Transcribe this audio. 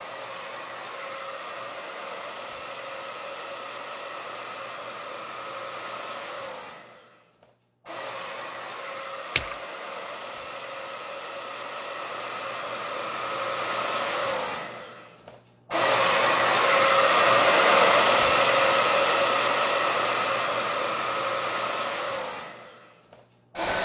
(no speech)